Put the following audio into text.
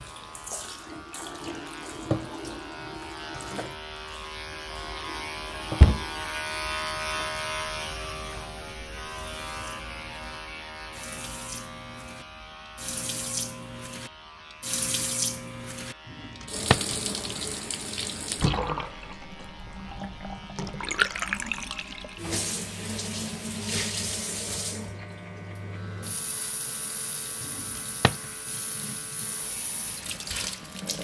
(no speech)